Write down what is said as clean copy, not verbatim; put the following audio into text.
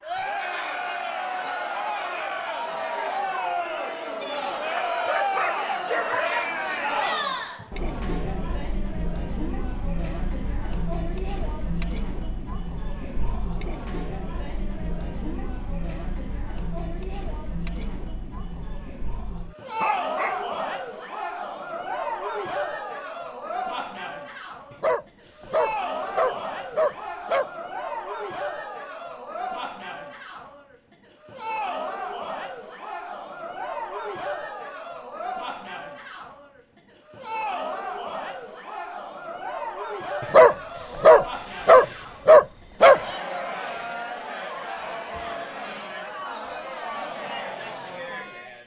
(no speech)